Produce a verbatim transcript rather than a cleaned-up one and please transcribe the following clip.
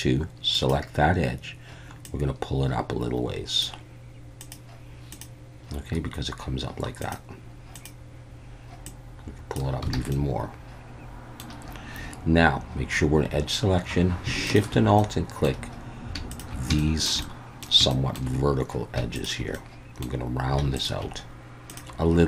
to select that edge. We're going to pull it up a little ways. Okay, because it comes up like that. We can pull it up even more. Now, make sure we're in edge selection, Shift and Alt and click these somewhat vertical edges here. I'm going to round this out a little